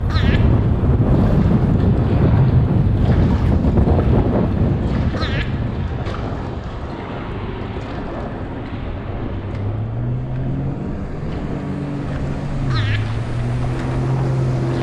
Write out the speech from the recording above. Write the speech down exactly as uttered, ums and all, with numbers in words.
(no speech)